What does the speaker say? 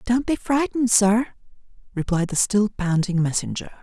"Don't be frightened, sir," replied the still panting messenger.